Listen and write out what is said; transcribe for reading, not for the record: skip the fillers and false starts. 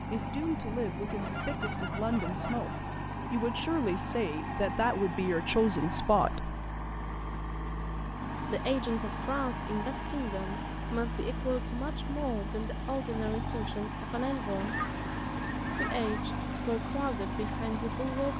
If doomed to live within the thickest of London smoke, you would surely say that that would be your chosen spot. The agent of France in that kingdom must be equal to much more than the ordinary functions of an envoy. 3H were crowded behind the bulwarks